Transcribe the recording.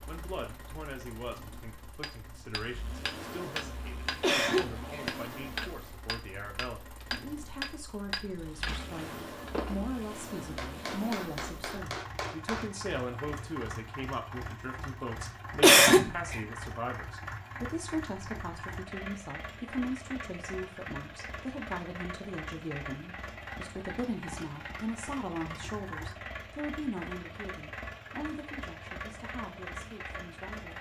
When Blood, torn as he was with conflicting considerations, still hesitated, repelled by being forced aboard the Arabella. At least half a score of theories were striking, more or less feasible, more or less absurd. We took in sail and hove to as they came up with the drifting boats, making capacity with survivors. With this grotesque apostrophe to himself, he commenced retracing the footmarks that had guided him to the edge of the opening. Just with a bit in his mouth and a saddle on his shoulders, there would be no ambiguity, only the conjecture as to how he had escaped from his rival.